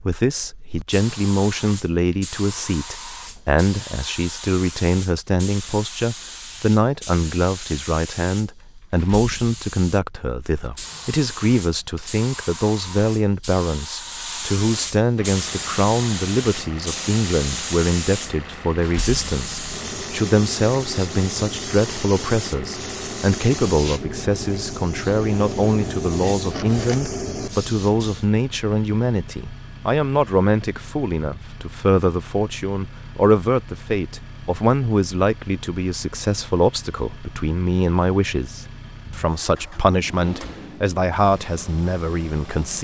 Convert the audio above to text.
With this he gently motioned the lady to a seat, and, as she still retained her standing posture, the knight ungloved his right hand, and motioned to conduct her thither. It is grievous to think that those valiant barons, to whose stand against the crown the liberties of England were indebted for their resistance, should themselves have been such dreadful oppressors, and capable of excesses contrary not only to the laws of England, but to those of nature and humanity. I am not romantic fool enough to further the fortune or avert the fate of one who is likely to be a successful obstacle between me and my wishes. From such punishment as thy heart has never even conceived